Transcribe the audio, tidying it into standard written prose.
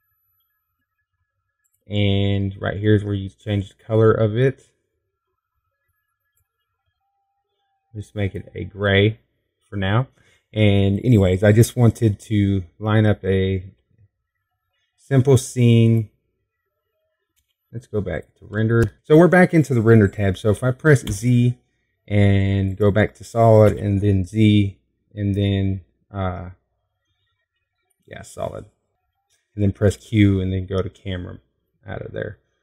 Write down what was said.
And right here is where you change the color of it. Just make it a gray for now. And anyways, I just wanted to line up a simple scene. Let's go back to render. So we're back into the render tab. So if I press Z and go back to solid and then Z and then solid, and then press Q and then go to camera out of there.